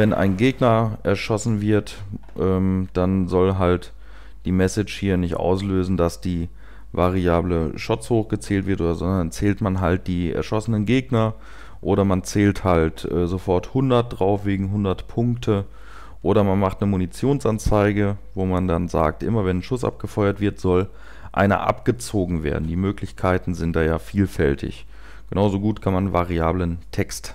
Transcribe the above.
Wenn ein Gegner erschossen wird, dann soll halt die Message hier nicht auslösen, dass die Variable Shots hochgezählt wird, sondern zählt man halt die erschossenen Gegner oder man zählt halt sofort 100 drauf wegen 100 Punkte oder man macht eine Munitionsanzeige, wo man dann sagt, immer wenn ein Schuss abgefeuert wird, soll einer abgezogen werden. Die Möglichkeiten sind da ja vielfältig. Genauso gut kann man Variablen Text